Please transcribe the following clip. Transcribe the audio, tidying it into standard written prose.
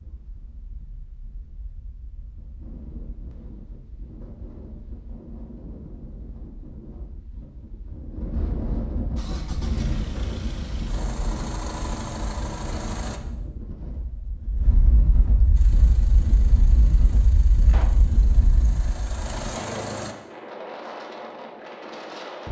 (no speech)